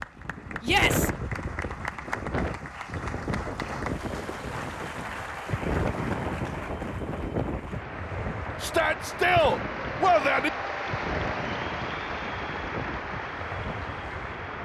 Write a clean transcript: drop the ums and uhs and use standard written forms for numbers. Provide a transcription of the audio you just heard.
Yes! Stand still! Well then...